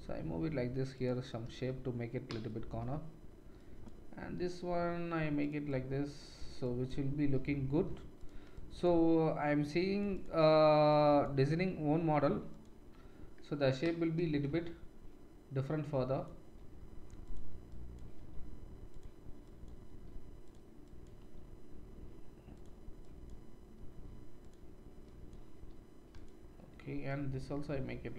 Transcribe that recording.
So I move it like this. Here is some shape to make it a little bit corner, and this one I make it like this, so which will be looking good. So I am seeing designing one model, so the shape will be a little bit different further. Okay, and this also I make it